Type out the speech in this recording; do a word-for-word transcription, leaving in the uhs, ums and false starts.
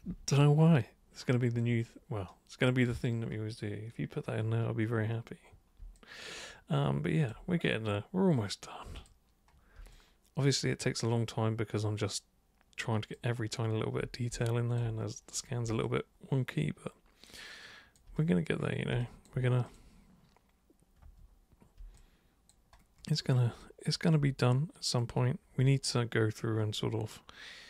don't know why. It's going to be the new, th well, it's going to be the thing that we always do. If you put that in there, I'll be very happy. Um, but yeah, we're getting there. We're almost done. Obviously, it takes a long time because I'm just trying to get every tiny little bit of detail in there, and the scan's a little bit wonky, but we're going to get there, you know. We're going to, it's going to, it's going to be done at some point. We need to go through and sort of